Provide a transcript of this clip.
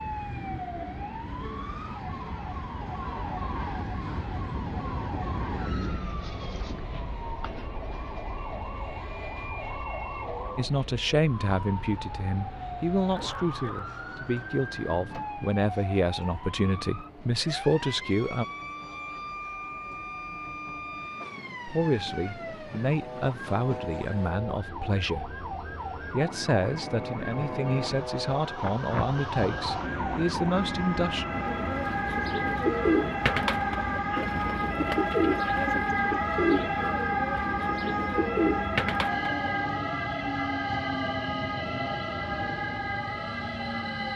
Is not ashamed to have imputed to him, he will not scruple to be guilty of whenever he has an opportunity. Mrs. Fortescue laboriously, nay avowedly a man of pleasure, yet says that in anything he sets his heart upon or undertakes, he is the most industrious.